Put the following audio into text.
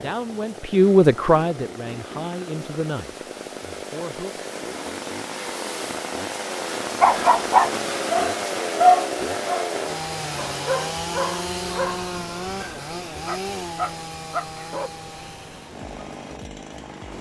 Down went Pew with a cry that rang high into the night.